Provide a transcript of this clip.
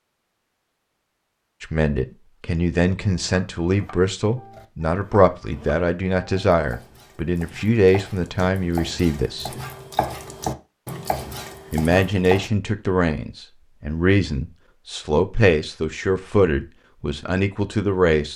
Mend it. Can you then consent to leave Bristol? Not abruptly, that I do not desire, but in a few days from the time you receive this. Imagination took the reins, and reason, slow-paced though sure-footed, was unequal to the race